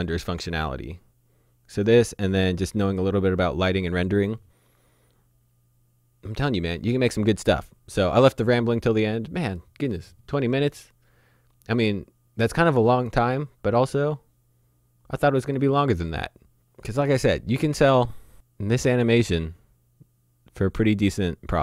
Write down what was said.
render's functionality. So this, and then just knowing a little bit about lighting and rendering. I'm telling you, man, you can make some good stuff. So I left the rambling till the end. Man, goodness, 20 minutes. I mean, that's kind of a long time, but also I thought it was going to be longer than that. Because like I said, you can sell this animation for a pretty decent profit.